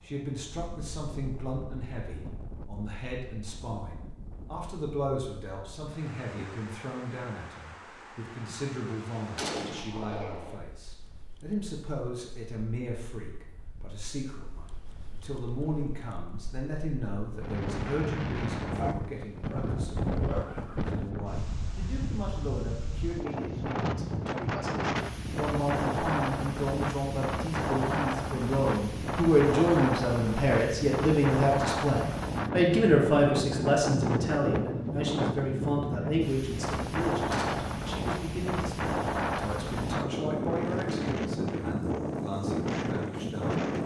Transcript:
She had been struck with something blunt and heavy on the head and spine. After the blows were dealt, something heavy had been thrown down at her with considerable violence as she lay on her face. Let him suppose it a mere freak, but a secret one, until the morning comes, then let him know that there is urgent reason for getting broken support in all way. The Duc de Macelona procured immediately from Martin and Don Jean-Baptiste from Rome, who were enjoying themselves in Paris, yet living without display. I had given her 5 or 6 lessons of Italian, and as she was very fond of that language and studied diligently, she was beginning to speak. It's been touched like by your accident, said the man, glancing at the